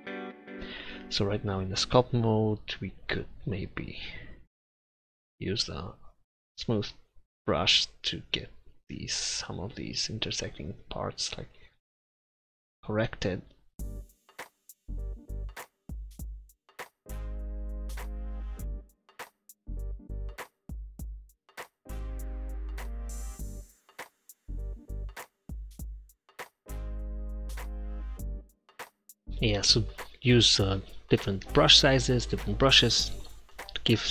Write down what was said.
So right now in the sculpt mode, we could maybe use the smooth brush to get some of these intersecting parts like corrected. Yeah, so use different brush sizes, different brushes to give